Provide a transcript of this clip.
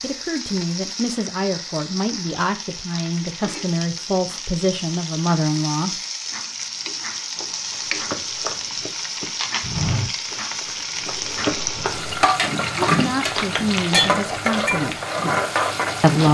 It occurred to me that Mrs. Eyerford might be occupying the customary false position of a mother-in-law. Not taking me into his confidence of love.